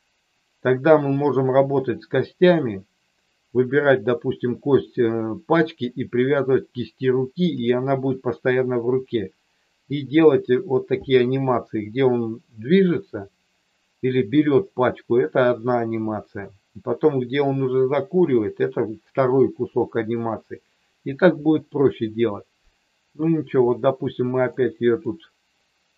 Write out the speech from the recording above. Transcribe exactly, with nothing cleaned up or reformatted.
Тогда мы можем работать с костями, выбирать, допустим, кость пачки и привязывать к кисти руки, и она будет постоянно в руке. И делать вот такие анимации, где он движется или берет пачку, это одна анимация. Потом, где он уже закуривает, это второй кусок анимации. И так будет проще делать. Ну ничего, вот допустим, мы опять ее тут